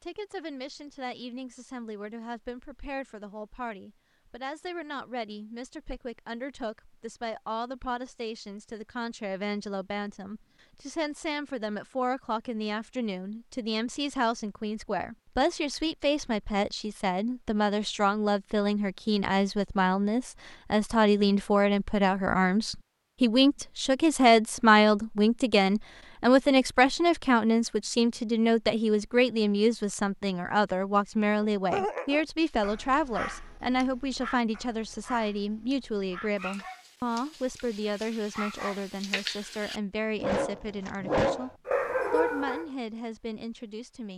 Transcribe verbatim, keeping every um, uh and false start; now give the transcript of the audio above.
Tickets of admission to that evening's assembly were to have been prepared for the whole party, but as they were not ready, Mister Pickwick undertook, despite all the protestations to the contrary of Angelo Bantam, to send Sam for them at four o'clock in the afternoon, to the M C's house in Queen Square. "Bless your sweet face, my pet," she said, the mother's strong love filling her keen eyes with mildness, as Totty leaned forward and put out her arms. He winked, shook his head, smiled, winked again, and with an expression of countenance which seemed to denote that he was greatly amused with something or other, walked merrily away. "We are to be fellow travellers, and I hope we shall find each other's society mutually agreeable." "Ah," whispered the other, who was much older than her sister, and very insipid and artificial. "Lord Muttonhead has been introduced to me.